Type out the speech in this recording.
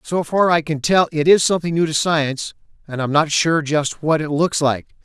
So far I can tell it is something new to science, and I'm not sure just what it looks like.